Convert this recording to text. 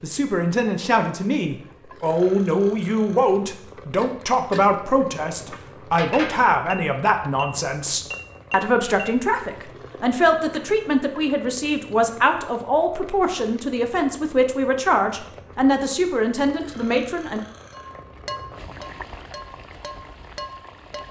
The superintendent shouted to me, "Oh, no, you won't. Don't talk about protest. I won't have any of that nonsense." Out of obstructing traffic, and felt that the treatment that we had received was out of all proportion to the offense with which we were charged, and that the superintendent, the matron, and